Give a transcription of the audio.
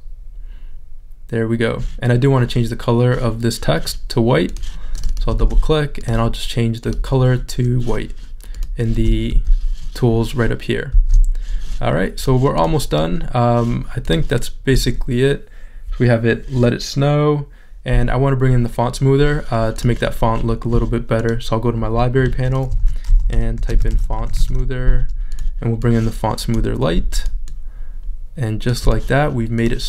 There we go. And I do want to change the color of this text to white. So I'll double click and I'll just change the color to white in the tools right up here. All right, so we're almost done. I think that's basically it. We have it, Let It Snow, and I want to bring in the font smoother to make that font look a little bit better. So I'll go to my library panel and type in font smoother, and we'll bring in the font smoother light. And just like that, we've made it